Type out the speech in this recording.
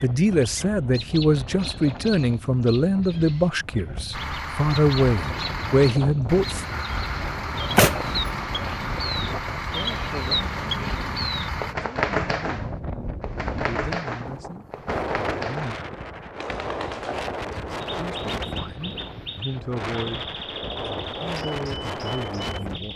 The dealer said that he was just returning from the land of the Bashkirs, far away, where he had bought. Whom to avoid.